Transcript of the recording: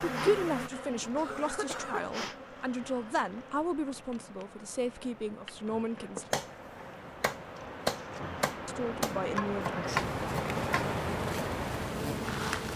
good enough to finish Lord Gloucester's trial, and until then I will be responsible for the safekeeping of Sir Norman Kingsley. Installed by inward action.